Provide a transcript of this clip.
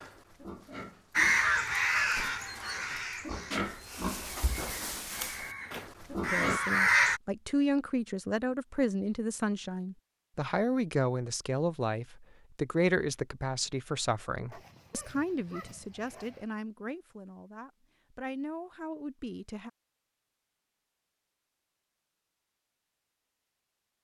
Like two young creatures let out of prison into the sunshine. The higher we go in the scale of life, the greater is the capacity for suffering. It's kind of you to suggest it, and I'm grateful and all that, but I know how it would be to have